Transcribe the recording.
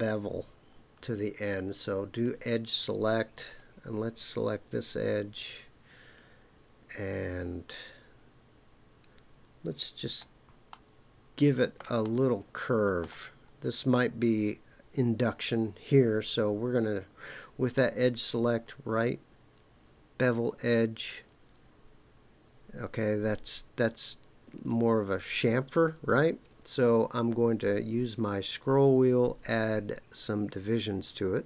bevel to the end. So do edge select, and let's select this edge, and let's just give it a little curve. This might be induction here, so we're going to, with that edge select, right bevel edge. Okay, that's more of a chamfer, right? So I'm going to use my scroll wheel, add some divisions to it.